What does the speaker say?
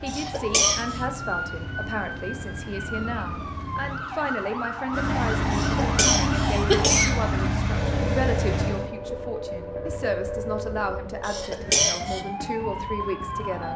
He did see and has felt him, apparently, since he is here now. And finally, my friend advised me gave me 2 other instructions relative to your future fortune. His service does not allow him to absent himself more than 2 or 3 weeks together.